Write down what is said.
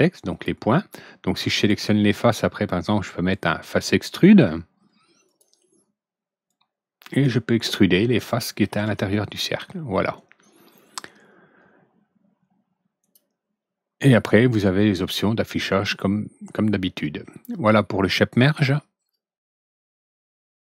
texte, donc les points. Donc si je sélectionne les faces, après par exemple, je peux mettre un face extrude. Et je peux extruder les faces qui étaient à l'intérieur du cercle. Voilà. Et après, vous avez les options d'affichage comme d'habitude. Voilà pour le shape merge.